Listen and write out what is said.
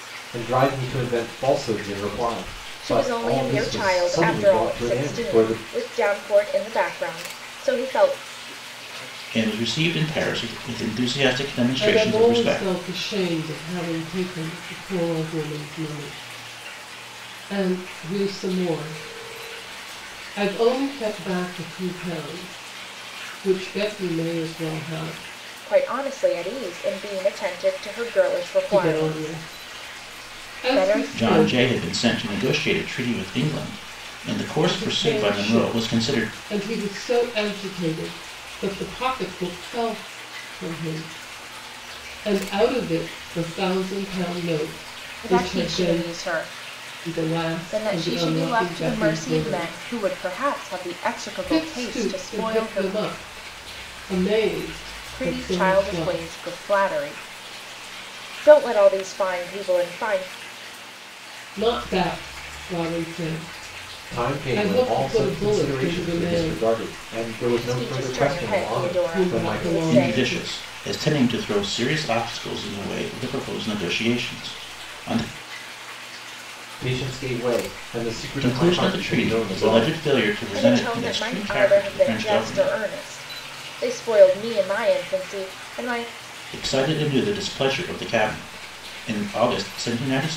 and drive me to invent falsehoods in reply. She was only a mere child, after all, 16, with Downcourt in the background, so he felt... and was received in Paris with enthusiastic demonstrations of respect. I always felt ashamed of having taken the poor old woman's money. And here's some more. I've only kept back a few pounds, which Becky may as well have. Quite honestly at ease in being attentive to her girlish requirements. John Jay had been sent to negotiate a treaty with England, and the course pursued by Monroe was considered... And he was so agitated that the pocketbook fell from him, and out of it the £1,000 note, which had been her. And that she should be left to the mercy of men who would perhaps have the execrable taste to spoil her pretty childish ways for flattery. Don't let all these fine people and fine... Not that, Robin said. Time came when all such considerations were disregarded, and there was no further question of honor from my injudicious, as tending to throw serious obstacles in the way of the proposed negotiations. Patience gave way, and the secret conclusion of the treaty was alleged failure to present it in its true character to the French government. They spoiled me in my infancy, and my... excited anew the displeasure of the cabinet. In August 1796,